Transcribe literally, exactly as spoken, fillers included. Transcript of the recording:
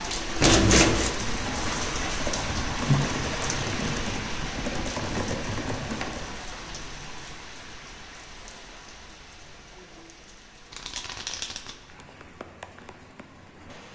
(no speech)